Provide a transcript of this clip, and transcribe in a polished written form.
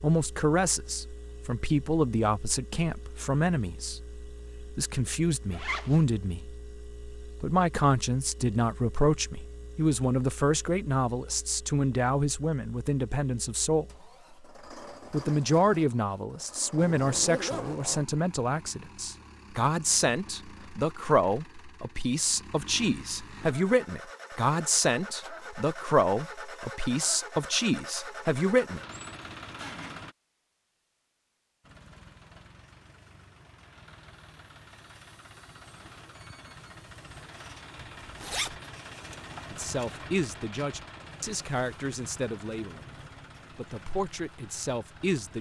almost caresses, from people of the opposite camp, from enemies. This confused me, wounded me. But my conscience did not reproach me. He was one of the first great novelists to endow his women with independence of soul. With the majority of novelists, women are sexual or sentimental accidents. God sent the crow a piece of cheese. Have you written it? God sent the crow a piece of cheese. Have you written it? Itself is the judgment. It's his characters instead of labeling. But the portrait itself is the